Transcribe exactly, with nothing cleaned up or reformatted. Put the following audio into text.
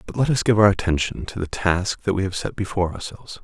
But let us give our attention to the task that we have set before ourselves.